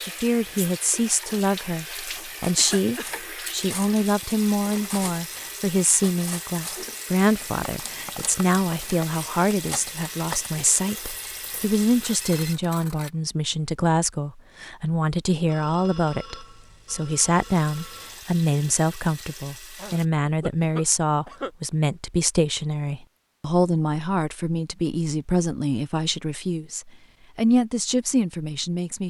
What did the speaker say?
She feared he had ceased to love her, and she only loved him more and more for his seeming neglect. Grandfather, it's now I feel how hard it is to have lost my sight. He was interested in John Barton's mission to Glasgow, and wanted to hear all about it. So he sat down and made himself comfortable in a manner that Mary saw was meant to be stationary. A hold in my heart for me to be easy presently if I should refuse, and yet this gypsy information makes me